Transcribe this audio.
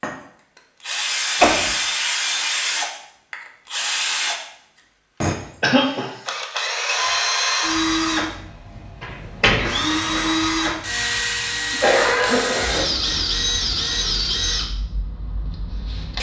(no speech)